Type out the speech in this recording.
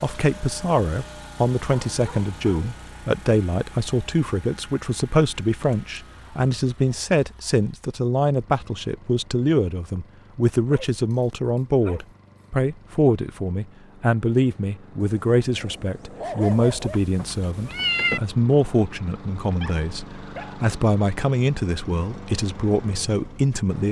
Off Cape Passaro, on the 22nd of June, at daylight I saw 2 frigates which were supposed to be French, and it has been said since that a line of battleship was to leeward of them, with the riches of Malta on board. Pray forward it for me, and believe me, with the greatest respect, your most obedient servant, as more fortunate than common days, as by my coming into this world it has brought me so intimately